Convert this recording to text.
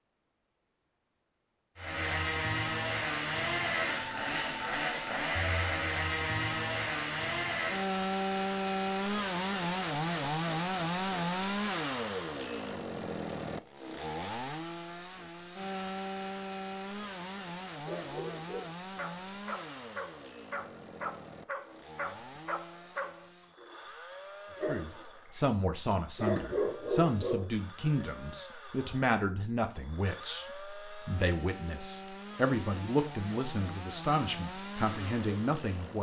Some were sawn asunder, some subdued kingdoms. It mattered nothing which. They witnessed. Everybody looked and listened with astonishment, comprehending nothing of what